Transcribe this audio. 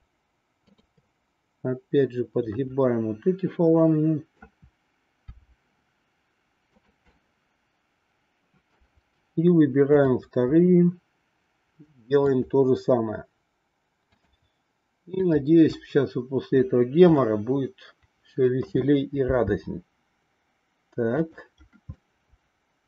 Опять же подгибаем вот эти фаланги. И выбираем вторые. Делаем то же самое. И надеюсь, сейчас вот после этого гемора будет все веселей и радостней. Так.